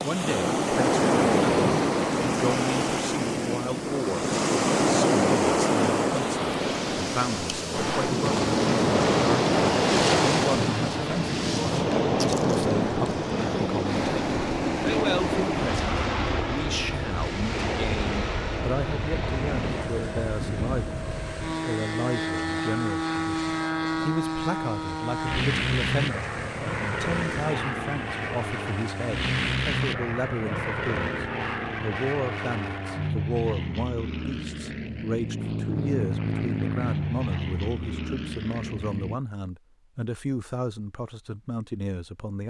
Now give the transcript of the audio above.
One day, Prince was going in pursuit of wild boar. Soon he was in the huntsman and found himself quite alone. Everybody has plenty of fun, so up and commented. Farewell for the present. We shall meet again. But I have yet to learn if your bear survival or a lighter and generous condition. He was placarded like a political offender. 10,000 francs were offered for his head, a veritable labyrinth of hills. The war of bandits, the war of wild beasts, raged for 2 years between the Grand Monarch with all his troops and marshals on the one hand, and a few thousand Protestant mountaineers upon the other.